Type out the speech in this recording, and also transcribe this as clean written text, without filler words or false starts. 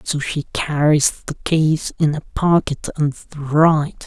So she carries the keys in a pocket on the right.